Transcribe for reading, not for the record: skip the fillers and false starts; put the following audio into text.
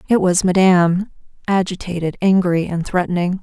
It was Madame, agitated, angry, and threatening.